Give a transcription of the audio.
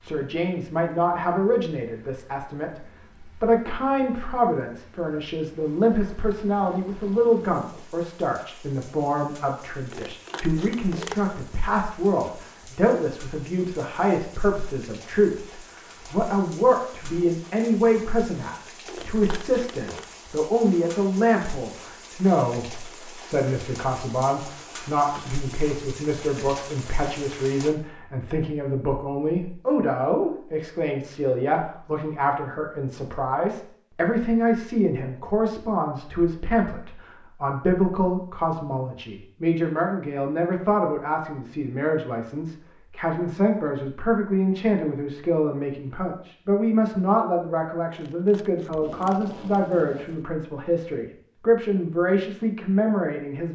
Sir James might not have originated this estimate, but a kind Providence furnishes the limpest personality with a little gunk or starch in the form of tradition. To reconstruct a past world, doubtless with a view to the highest purposes of truth, what a work to be in any way present at, to assist in, though only as a lamp-holder! "No," said Mr. Casaubon, not keeping pace with Mr. Brooke's impetuous reason, and thinking of the book only. "Odo!" exclaimed Celia, looking after her in surprise. "Everything I see in him corresponds to his pamphlet on Biblical Cosmology." Major Martingale never thought about asking to see the marriage license. Captain Cinqbars was perfectly enchanted with her skill in making punch. But we must not let the recollections of this good fellow cause us to diverge from the principal history. Scription veraciously commemorating his